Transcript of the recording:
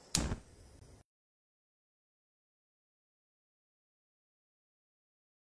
(no speech)